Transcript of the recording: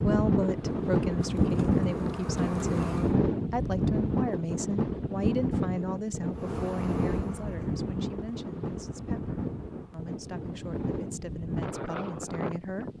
Well, but, broke in Mr. King, unable to keep silence any longer, I'd like to inquire, Mason, why you didn't find all this out before in Marian's letters when she mentioned Mrs. Pepper. Stopping short in the midst of an immense puddle and staring at her.